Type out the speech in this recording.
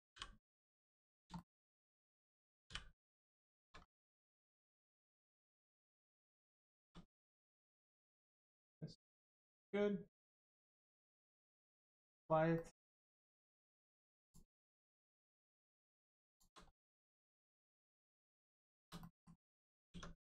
Good. Apply it.